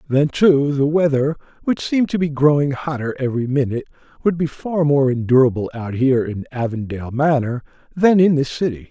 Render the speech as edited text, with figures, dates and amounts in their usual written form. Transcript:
Then, too, the weather, which seemed to be growing hotter every minute, would be far more endurable out here in Avondale Manor than in this city.